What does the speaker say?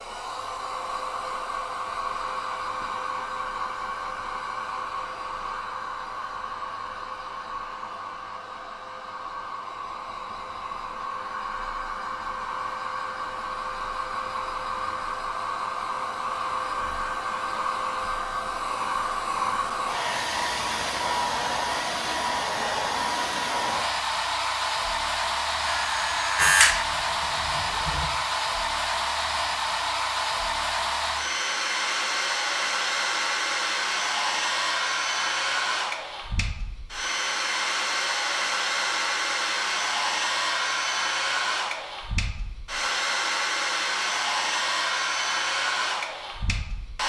(no speech)